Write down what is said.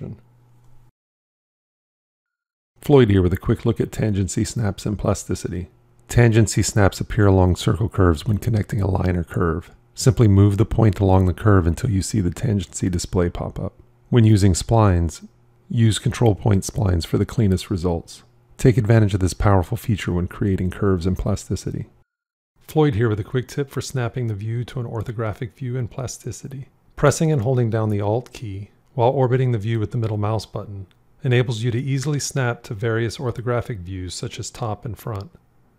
Floyd here with a quick look at tangency snaps and plasticity. Tangency snaps appear along circle curves when connecting a line or curve. Simply move the point along the curve until you see the tangency display pop up. When using splines, use control point splines for the cleanest results. Take advantage of this powerful feature when creating curves and plasticity. Floyd here with a quick tip for snapping the view to an orthographic view in plasticity. Pressing and holding down the Alt key while orbiting the view with the middle mouse button enables you to easily snap to various orthographic views such as top and front.